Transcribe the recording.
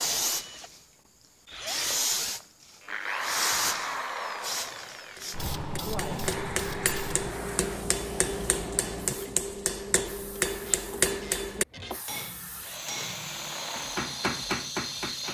(no speech)